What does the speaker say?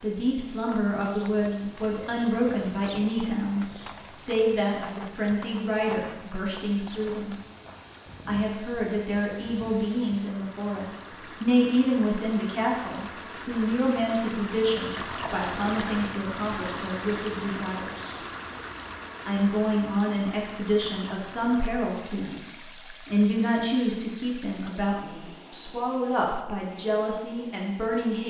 The deep slumber of the woods was unbroken by any sound, save that of the frenzied rider bursting through them. I had heard that there are evil beings in the forest, nay, even within the castle, who lure men to perdition by promising to accomplish their wicked desires. I am going on an expedition of some peril to them, and do not choose to keep them about me, swallowed up by jealousy and burning hate